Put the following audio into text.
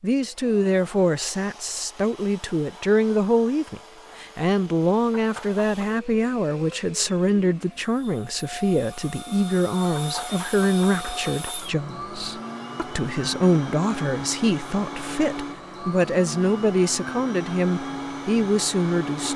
These two, therefore, sat stoutly to it during the whole evening, and long after that happy hour which had surrendered the charming Sophia to the eager arms of her enraptured Jones. Not to his own daughter as he thought fit, but as nobody seconded him, he was soon reduced